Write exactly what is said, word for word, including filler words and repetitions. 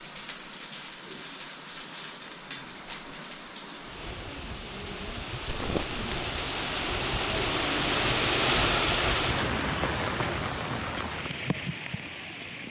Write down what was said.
(no speech)